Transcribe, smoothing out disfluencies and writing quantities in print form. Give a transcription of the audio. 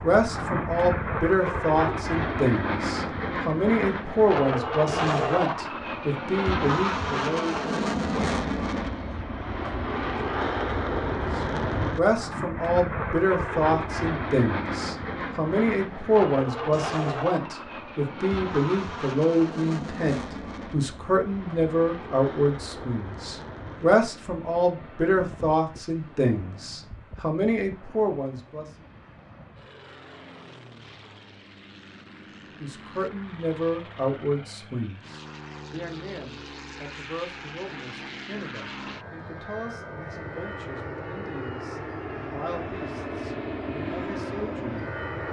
Rest from all bitter thoughts and bitterness. How many a poor one's blessings went with thee beneath the load. Rest from all bitter thoughts and bitterness. How many a poor one's blessings went with thee beneath the low green tent, whose curtain never outward swings. Rest from all bitter thoughts and things. How many a poor one's blessings, whose curtain never outward swings. The young man had traversed the wilderness to Canada, and could tell us of his adventures with Indians, wild beasts, and of his sojourn